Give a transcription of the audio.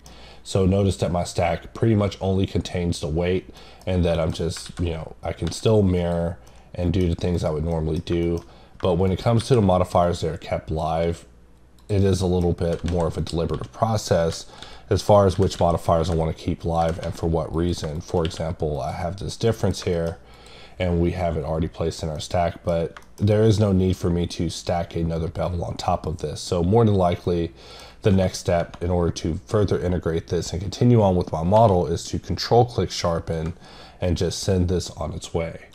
So notice that my stack pretty much only contains the weight, and that I'm just, you know, I can still mirror and do the things I would normally do. But when it comes to the modifiers that are kept live, it is a little bit more of a deliberative process as far as which modifiers I want to keep live and for what reason. For example, I have this difference here and we have it already placed in our stack, but there is no need for me to stack another bevel on top of this. So more than likely, the next step in order to further integrate this and continue on with my model is to control click sharpen and just send this on its way.